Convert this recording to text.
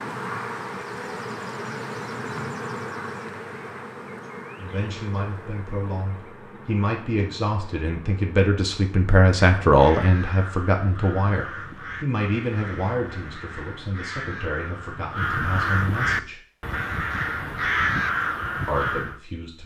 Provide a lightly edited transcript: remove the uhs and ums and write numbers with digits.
Eventually might have been prolonged. He might be exhausted and think it better to sleep in Paris after all and have forgotten to wire. He might even have wired to Mr. Phillips and the secretary have forgotten to pass on the message. Art had refused to